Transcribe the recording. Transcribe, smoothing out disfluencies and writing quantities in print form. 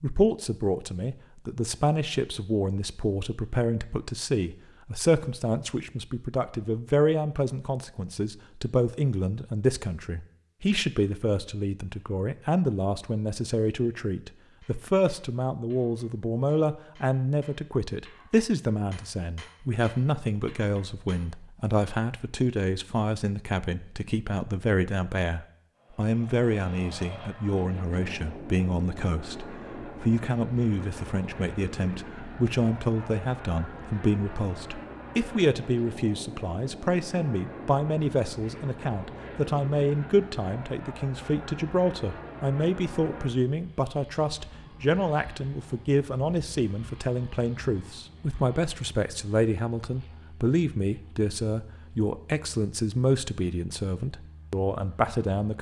Reports are brought to me that the Spanish ships of war in this port are preparing to put to sea, a circumstance which must be productive of very unpleasant consequences to both England and this country. He should be the first to lead them to glory, and the last when necessary to retreat, the first to mount the walls of the Bormola, and never to quit it. This is the man to send. We have nothing but gales of wind, and I've had for 2 days fires in the cabin to keep out the very damp air. I am very uneasy at your and Horatio being on the coast, for you cannot move if the French make the attempt, which I am told they have done, and been repulsed. If we are to be refused supplies, pray send me, by many vessels, an account, that I may in good time take the King's fleet to Gibraltar. I may be thought presuming, but I trust General Acton will forgive an honest seaman for telling plain truths. With my best respects to Lady Hamilton, believe me, dear sir, your Excellency's most obedient servant, and batter down the